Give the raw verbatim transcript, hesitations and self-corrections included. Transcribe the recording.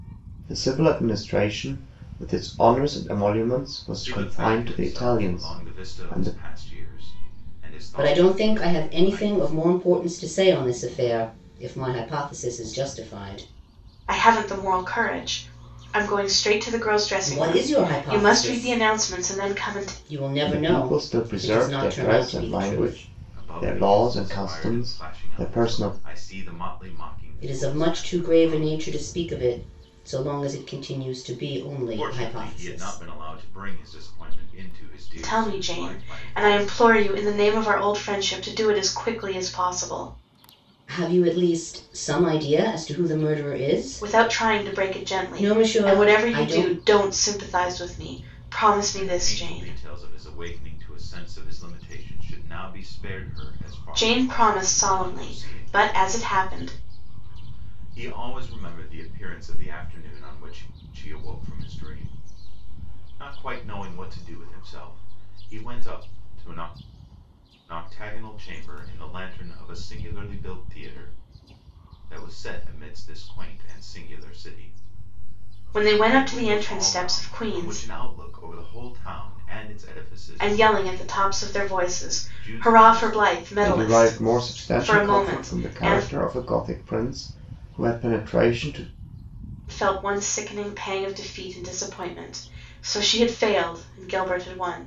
The civil administration, with its honors and emoluments, was confined to the Italians. And the but I don't think I have anything of more importance to say on this affair, if my hypothesis is justified. I haven't the moral courage. I'm going straight to the girls' dressing room. What is your hypothesis? You must read the announcements and then come and... You will never know. The people still preserve their dress and language, their laws and customs, their personal... It is of much too grave a nature to speak of it, so long as it continues to be only a hypothesis. He had not been allowed to bring his disappointment into his dear. Tell me, Jane, and I implore you in the name of our old friendship to do it as quickly as possible. Have you at least some idea as to who the murderer is? Without trying to break it gently. No, monsieur. And whatever you I do, don't... don't sympathize with me. Promise me this, Jane. Details of his awakening to a sense of his limitations should now be spared her as far Jane as promised solemnly, but as it happened. He always remembered the appearance of the afternoon on which she awoke from his dream. Not quite knowing what to do with himself, he went up to an octagonal chamber in the lantern of a singularly built theater that was set amidst this quaint and singular city. When they went up to the entrance steps of Queen's, which an outlook over the whole town and its edifices, and yelling at the tops of their voices, "Hurrah for Blythe, medalist!" He derived more substantial comfort from the character of a Gothic prince who had penetration to... Felt one sickening pang of defeat and disappointment. So she had failed, and Gilbert had won.